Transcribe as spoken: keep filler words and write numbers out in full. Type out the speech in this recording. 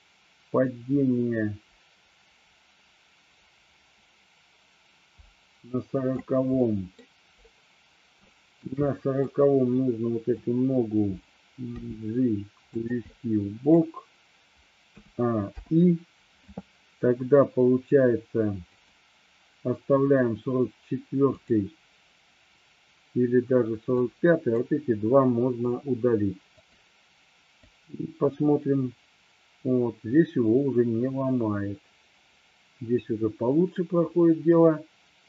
падение на сороковом. На сороковом нужно вот эту ногу G увести в бок. А, и тогда получается оставляем сорок четвёртый или даже сорок пятый. Вот эти два можно удалить. И посмотрим. Вот здесь его уже не ломает. Здесь уже получше проходит дело.